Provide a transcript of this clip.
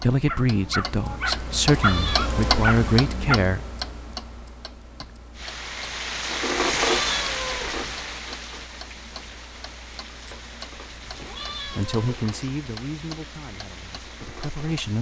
Delicate breeds of dogs certainly require great care. Until he conceived a reasonable time had elapsed for the preparation